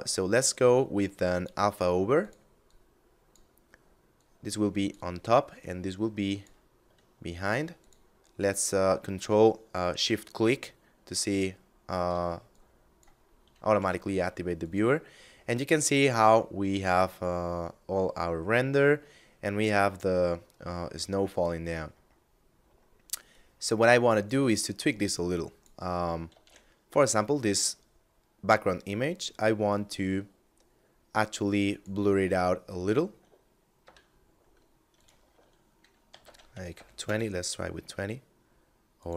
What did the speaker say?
So let's go with an alpha over. This will be on top and this will be behind. Let's control shift click to see automatically activate the viewer. And you can see how we have all our render and we have the snow falling down. So what I want to do is to tweak this a little. For example, this background image, I want to actually blur it out a little. Like 20, let's try with 20.